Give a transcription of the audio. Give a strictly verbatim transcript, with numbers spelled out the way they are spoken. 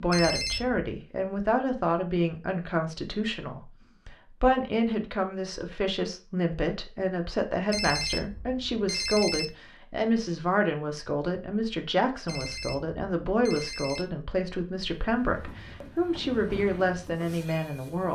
boyatic charity, and without a thought of being unconstitutional. But in had come this officious limpet and upset the headmaster, and she was scolded, and Missus Varden was scolded, and Mister Jackson was scolded, and the boy was scolded and placed with Mister Pembroke, whom she revered less than any man in the world.